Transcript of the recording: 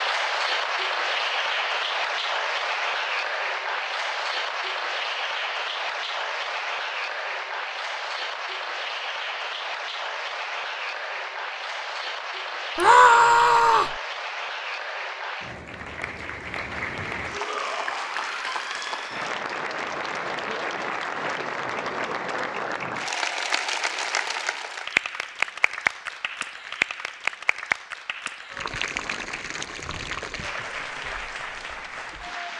(no speech)